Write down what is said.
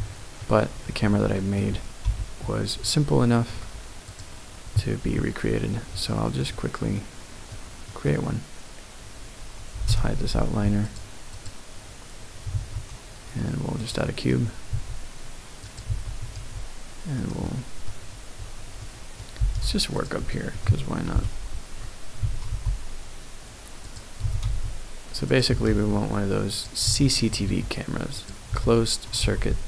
but the camera that I made was simple enough to be recreated, so I'll just quickly create one. Let's hide this outliner, and we'll just add a cube, and let's just work up here, because why not? So basically we want one of those CCTV cameras, closed circuit